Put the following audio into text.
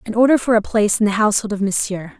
An order for a place in the household of Monsieur.